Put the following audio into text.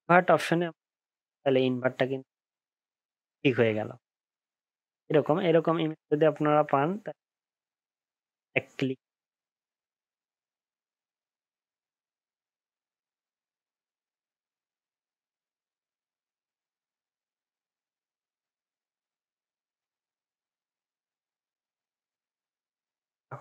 Invert অপশনে তাহলে ইনভার্টটা কিন্তু ঠিক হয়ে গেল। এরকম ইমেজ যদি আপনারা পান এক ক্লিক